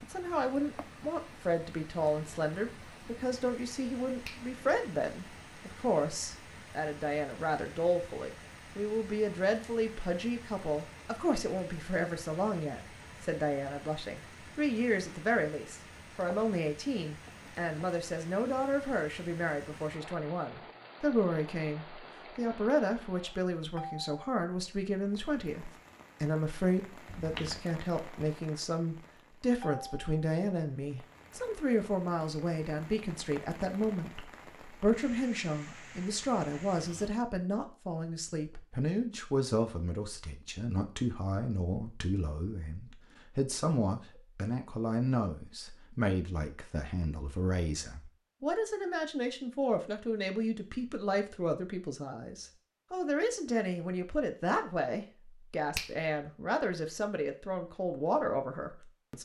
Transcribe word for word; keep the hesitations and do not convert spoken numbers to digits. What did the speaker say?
Somehow I wouldn't want Fred to be tall and slender, because don't you see he wouldn't be Fred then? Of course, added Diana rather dolefully, we will be a dreadfully pudgy couple. Of course it won't be for ever so long yet, said Diana, blushing. Three years at the very least, for I'm only eighteen, and Mother says no daughter of hers shall be married before she's twenty-one. February came. The operetta, for which Billy was working so hard, was to begin on the twentieth, and I'm afraid that this can't help making some difference between Diana and me. Some three or four miles away down Beacon Street at that moment, Bertram Henshaw in the Strata was, as it happened, not falling asleep. Panurge was of a middle stature, not too high nor too low, and had somewhat an aquiline nose, made like the handle of a razor. What is an imagination for, if not to enable you to peep at life through other people's eyes? Oh, there isn't any, when you put it that way, gasped Anne, rather as if somebody had thrown cold water over her.